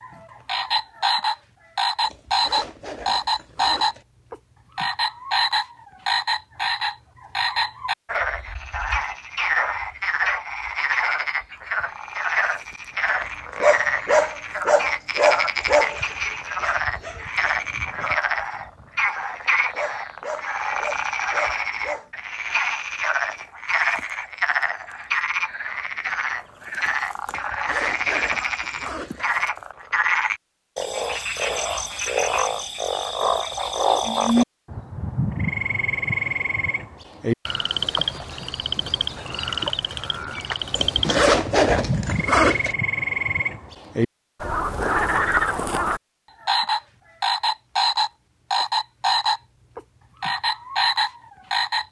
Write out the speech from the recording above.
(no speech)